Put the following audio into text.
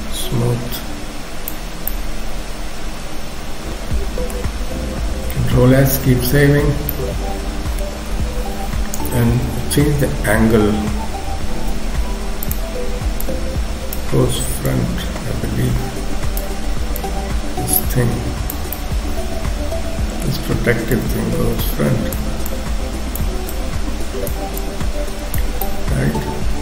smooth. Control S, keep saving, and change the angle. Goes front, I believe. This thing, this protective thing goes front. Right.